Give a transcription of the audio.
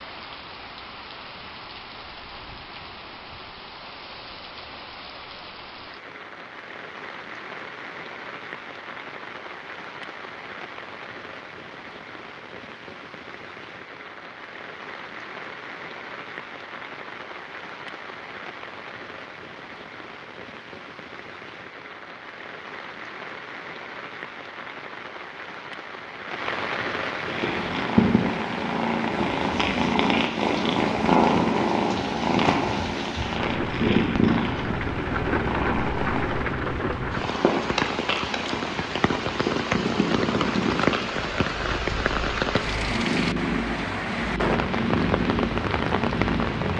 (no speech)